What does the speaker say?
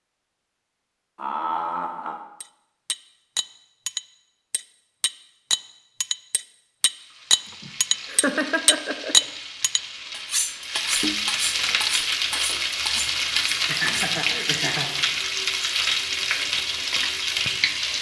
(no speech)